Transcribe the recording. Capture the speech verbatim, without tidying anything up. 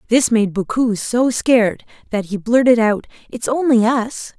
This made Buku so scared that he blurted out, "It's only us."